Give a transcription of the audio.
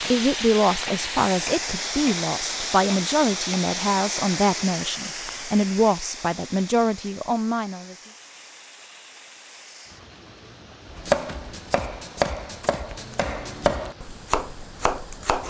It would be lost as far as it could be lost by a majority in that house on that notion, and it was by that majority or minority.